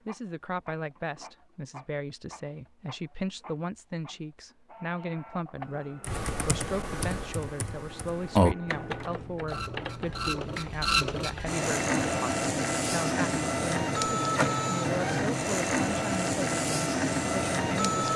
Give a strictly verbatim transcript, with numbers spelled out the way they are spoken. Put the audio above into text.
"This is the crop I like best," Missus Bear used to say, as she pinched the once thin cheeks, now getting plump and ruddy, or stroked the bent shoulders that were slowly straightening oh. out with healthful work, good food, in the absence of that heavy burden in the pocket. Now it happened, and they were so full of sunshine and pleasantness, pushing any